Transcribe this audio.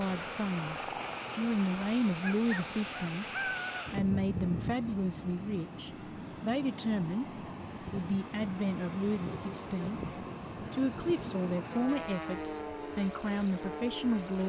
fame during the reign of Louis XV and made them fabulously rich, they determined, with the advent of Louis XVI, to eclipse all their former efforts and crown the professional glory